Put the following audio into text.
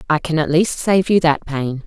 I can at least save you that pain.